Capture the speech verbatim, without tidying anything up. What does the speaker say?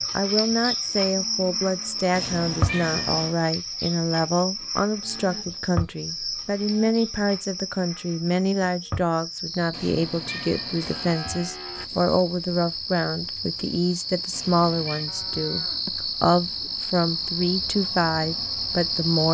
I will not say a full-blood staghound is not alright in a level, unobstructed country, but in many parts of the country, many large dogs would not be able to get through the fences or over the rough ground with the ease that the smaller ones do. Of from three to five, but the more